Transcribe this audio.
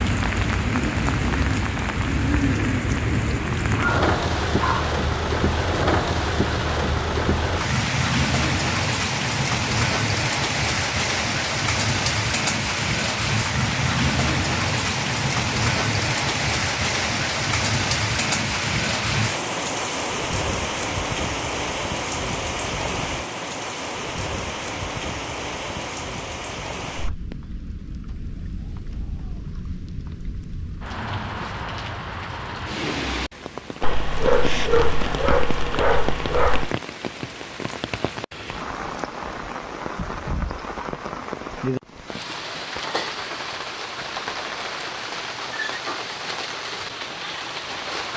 (no speech)